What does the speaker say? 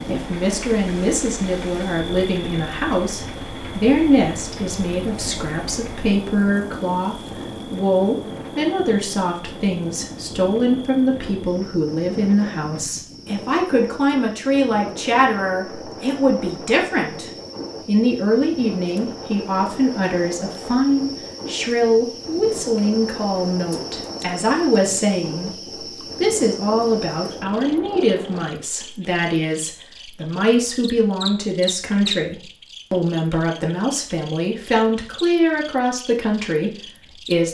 If Mr. and Mrs. Nibbler are living in a house, their nest is made of scraps of paper, cloth, wool, and other soft things stolen from the people who live in the house. If I could climb a tree like Chatterer, it would be different. In the early evening, he often utters a fine, shrill, whistling call note. As I was saying, this is all about our native mice, that is, the mice who belong to this country. A member of the mouse family found clear across the country is